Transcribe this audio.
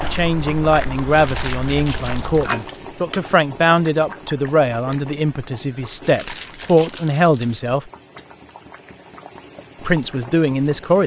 changing lightning gravity on the incline caught them. Dr. Frank bounded up to the rail under the impetus of his step, caught and held himself. Prince was doing in this corridor.